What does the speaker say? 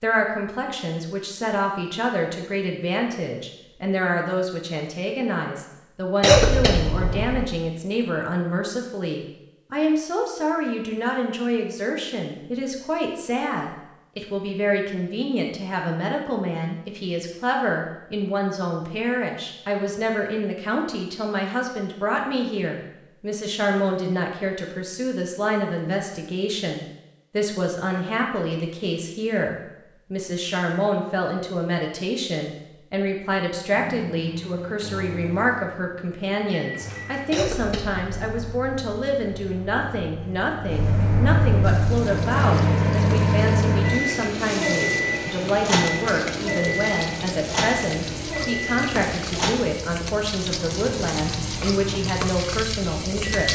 There are complexions which set off each other to great advantage, and there are those which antagonize, the one killing or damaging its neighbor unmercifully. I am so sorry you do not enjoy exertion. It is quite sad. It will be very convenient to have a medical man, if he is clever, in one's own parish. I was never in the county till my husband brought me here." Mrs. Charmont did not care to pursue this line of investigation. This was unhappily the case here. Mrs. Charmont fell into a meditation, and replied abstractedly to a cursory remark of her companion's. "I think sometimes I was born to live and do nothing but float about, as we fancy we do sometimes delight in the work, even when, as at present, he contracted to do it on portions of the woodland in which he had no personal interest.